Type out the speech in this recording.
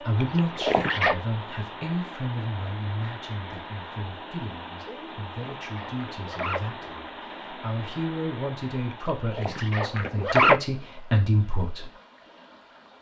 I would not, however, have any friend of mine imagine that in fulfilling his involuntary duties in his acting, our hero wanted a proper estimation of their dignity and importance.